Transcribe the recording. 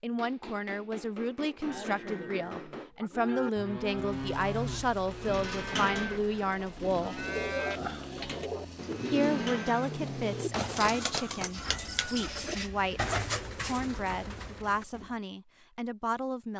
In one corner was a rudely constructed reel, and from the loom dangled the idle shuttle filled with fine blue yarn of wool. Here were delicate bits of fried chicken, sweet and white, corn bread, a glass of honey, and a bottle of milk.